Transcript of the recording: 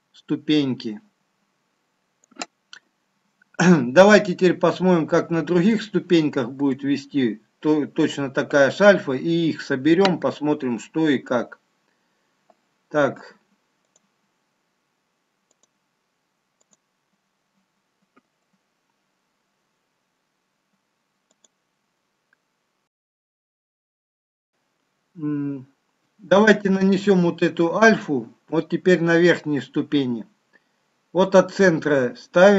ступеньки. Давайте теперь посмотрим, как на других ступеньках будет вести точно такая же альфа. И их соберем, посмотрим, что и как. Так. Давайте нанесем вот эту альфу вот теперь на верхние ступени. Вот от центра ставим.